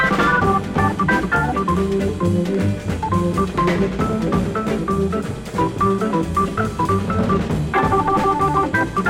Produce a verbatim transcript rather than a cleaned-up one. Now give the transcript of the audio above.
(no speech)